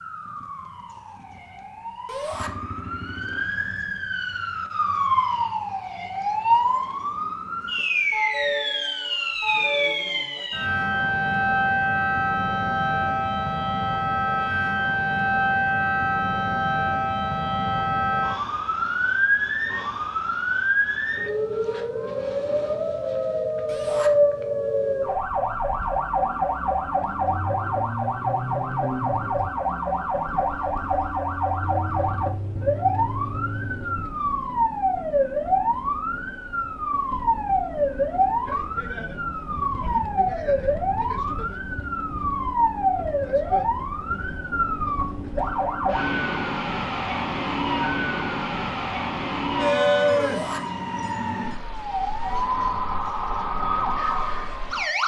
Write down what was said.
(no speech)